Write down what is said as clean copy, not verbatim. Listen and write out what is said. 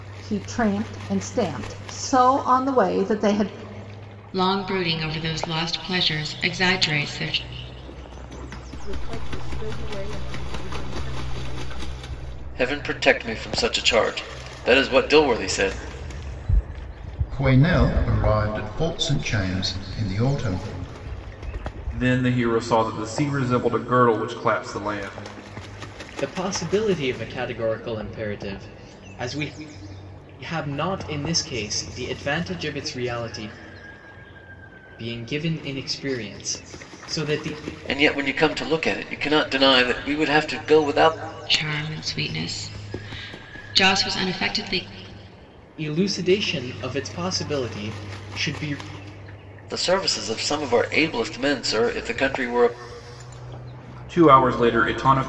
He tramped and stamped, so on the way that they had... Long brooding over those lost pleasures exaggerates their... Heaven protect me from such a charge. That is what Dilworthy said. Queen Nell arrived at Fort St. James in the autumn. Then the hero saw that the sea resembled a girdle which clasped the land. The possibility of a categorical imperative, as we have not in this case the advantage of its reality being given in experience, so that the... And yet when you come to look at it, you cannot deny that we would have to go without... charm and sweetness. Joss was unaffectedly... Elucidation of its possibility should be... The services of some of our ablest men, sir, if the country were... 2 hours later, Etana